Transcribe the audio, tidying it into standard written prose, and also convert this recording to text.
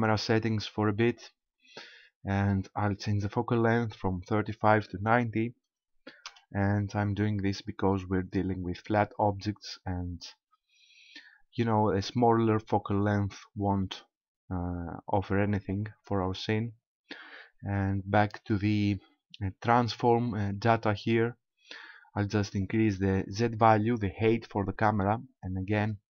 camera settings for a bit, and I'll change the focal length from 35 to 90. And I'm doing this because we're dealing with flat objects, and you know, a smaller focal length won't offer anything for our scene. And back to the transform data here, I'll just increase the Z value, the height for the camera, and again